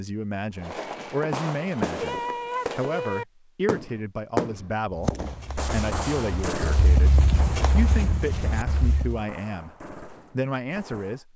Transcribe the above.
as you imagine, or as you may imagine. However, irritated by all this babble, and I feel that you are irritated, you think fit to ask me who I am. Then my answer is,